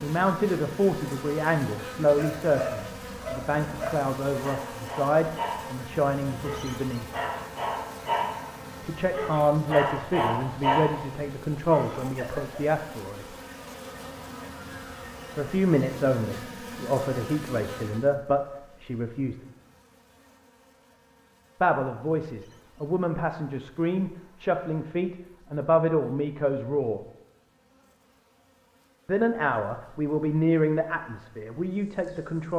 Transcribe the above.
We mounted at a 40-degree angle, slowly circling, with the bank of clouds over us to the side and the shining sea beneath. The check arms led the figure and to be ready to take the controls when we approached the asteroid. For a few minutes only, we offered a heat ray cylinder, but she refused it. Babble of voices, a woman passenger's scream, shuffling feet, and above it all, Miko's roar. Within an hour, we will be nearing the atmosphere. Will you take the control?